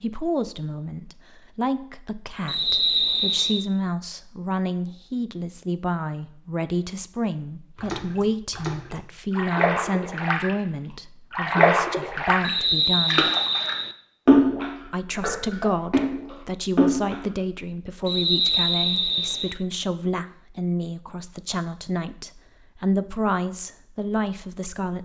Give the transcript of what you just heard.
He paused a moment, like a cat which sees a mouse running heedlessly by, ready to spring, yet waiting with that feline sense of enjoyment, of mischief about to be done. "I trust to God that you will sight the Daydream before we reach Calais. It's between Chauvelin and me across the Channel tonight, and the prize, the life of the Scarlet